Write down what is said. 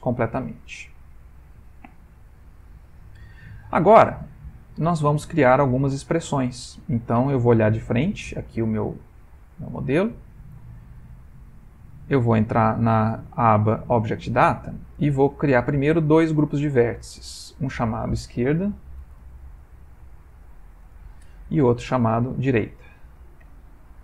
completamente. Agora, nós vamos criar algumas expressões. Então, eu vou olhar de frente, aqui o meu modelo. Eu vou entrar na aba Object Data e vou criar primeiro dois grupos de vértices. Um chamado esquerda e outro chamado direita.